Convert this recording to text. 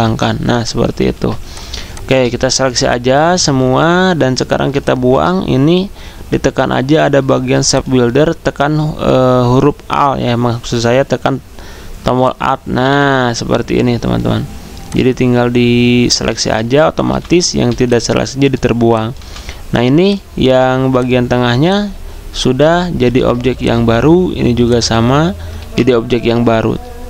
Nah, seperti itu. Oke, kita seleksi aja semua dan sekarang kita buang ini, ditekan aja ada bagian shape builder, tekan huruf Alt ya, maksud saya tekan tombol Alt. Nah, seperti ini teman-teman. Jadi tinggal diseleksi aja, otomatis yang tidak seleksi jadi terbuang. Nah, ini yang bagian tengahnya sudah jadi objek yang baru, ini juga sama jadi objek yang baru.